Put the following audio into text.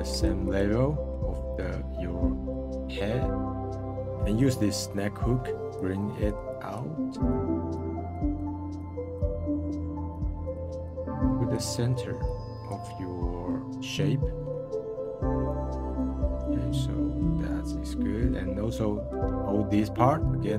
the same level of your head, and use this neck hook, bring it out to the center of your shape. Okay, so that is good. And also hold this part again.